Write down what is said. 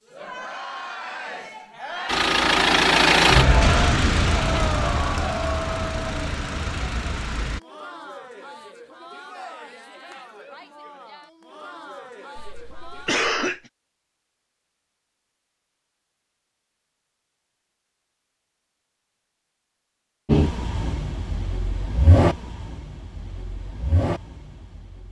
(no speech)